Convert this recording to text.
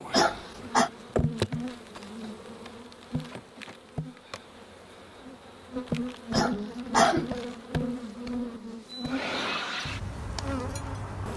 (no speech)